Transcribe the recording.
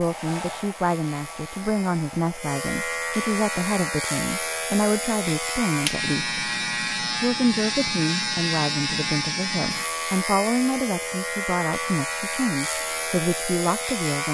Wolfman, the chief wagon master, to bring on his mess wagon, which was at the head of the team, and I would try the experiment at least. Wolfman drove the team and wagon to the brink of the hill, and following my directions he brought out some extra chains, with which he locked the wheels